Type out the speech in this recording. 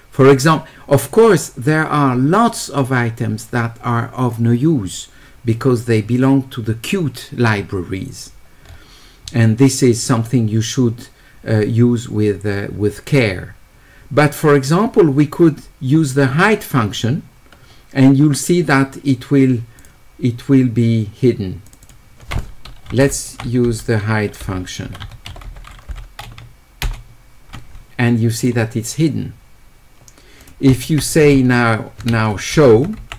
For example, of course, there are lots of items that are of no use because they belong to the Qt libraries. And this is something you should use with care. But for example, we could use the hide function, and you'll see that it will be hidden. Let's use the hide function. And you see that it's hidden. If you say now show,